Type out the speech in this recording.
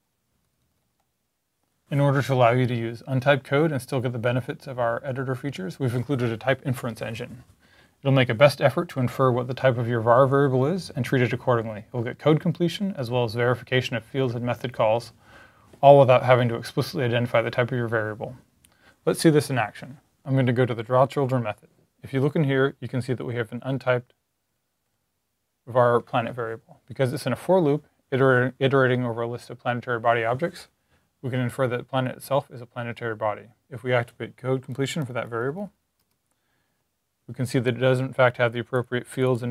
In order to allow you to use untyped code and still get the benefits of our editor features, we've included a type inference engine. It'll make a best effort to infer what the type of your var variable is and treat it accordingly. You'll get code completion as well as verification of fields and method calls, all without having to explicitly identify the type of your variable. Let's see this in action. I'm going to go to the drawChildren method. If you look in here, you can see that we have an untyped var planet variable. Because it's in a for loop, iterating over a list of planetary body objects, we can infer that the planet itself is a planetary body. If we activate code completion for that variable, we can see that it does in fact have the appropriate fields and